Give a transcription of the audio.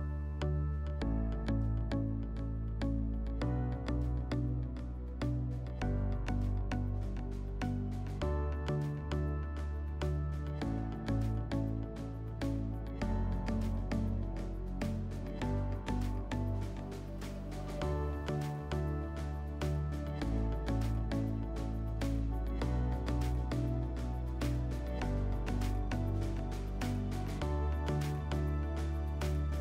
(no speech)